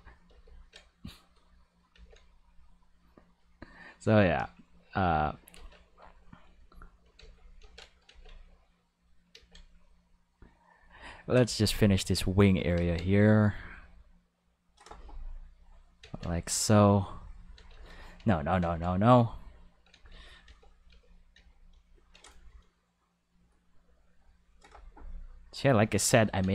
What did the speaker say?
So yeah, let's just finish this wing area here, like so. No. Yeah, like I said, I mean,